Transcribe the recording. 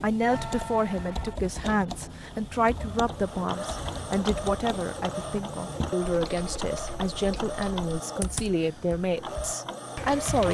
I knelt before him and took his hands and tried to rub the palms and did whatever I could think of. Shoulder against his, as gentle animals conciliate their mates. "I'm sorry,"